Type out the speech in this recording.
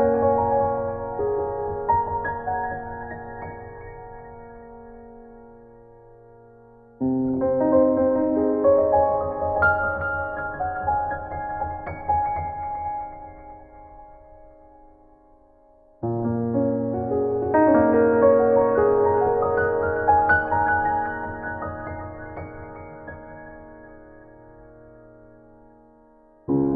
(no speech)